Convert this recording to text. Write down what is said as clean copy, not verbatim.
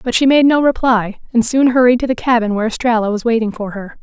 but she made no reply and soon hurried to the cabin where Estrella was waiting for her.